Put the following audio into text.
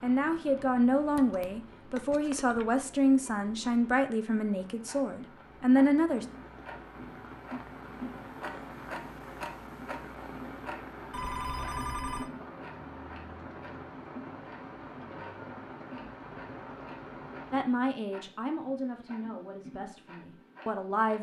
And now he had gone no long way before he saw the westering sun shine brightly from a naked sword, and then another. At my age, I'm old enough to know what is best for me, what a live